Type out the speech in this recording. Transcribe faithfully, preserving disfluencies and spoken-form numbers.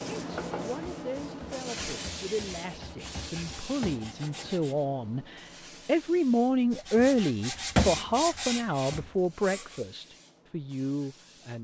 One of those developers with elastics and pulleys and so on, every morning early for half an hour before breakfast, for you and